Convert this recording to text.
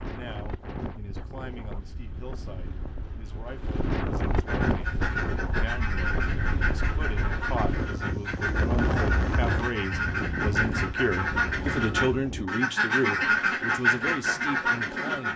Now, in his climbing on the steep hillside, his rifle was in his belly, downhill, and his footing caught as he was with one foot half raised was insecure for the children to reach the roof, which was a very steep incline